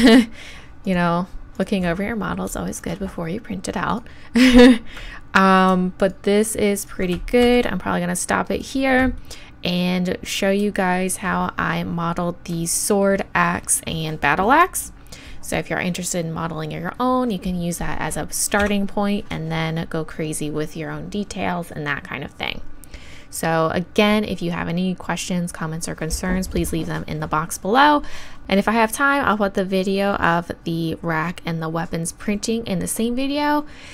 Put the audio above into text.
You know, looking over your model is always good before you print it out. But this is pretty good. I'm probably gonna stop it here and show you guys how I modeled the sword axe and battle axe. So if you're interested in modeling your own, you can use that as a starting point and then go crazy with your own details and that kind of thing. So again, if you have any questions, comments, or concerns, please leave them in the box below. And if I have time, I'll put the video of the rack and the weapons printing in the same video.